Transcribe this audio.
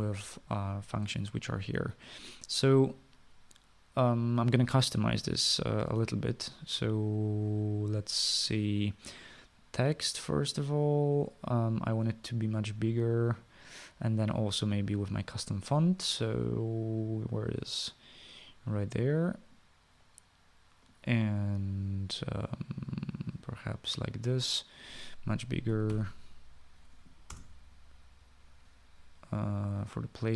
of functions which are here. So I'm going to customize this a little bit. So let's see, text first of all. I want it to be much bigger, and then also maybe with my custom font. So where it is, right there, and perhaps like this, much bigger for the place.